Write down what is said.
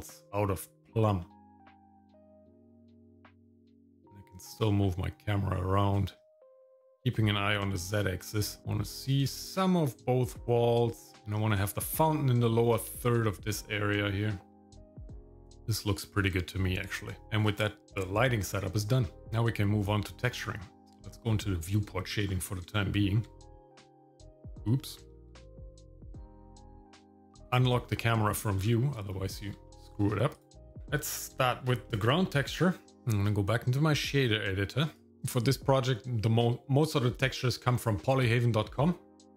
out of plumb. I can still move my camera around, keeping an eye on the Z-axis. I want to see some of both walls, and I want to have the fountain in the lower third of this area here. This looks pretty good to me, actually. And with that, the lighting setup is done. Now we can move on to texturing. So let's go into the viewport shading for the time being. Oops. Unlock the camera from view, otherwise you screw it up. Let's start with the ground texture. I'm gonna go back into my shader editor. For this project, most of the textures come from polyhaven.com.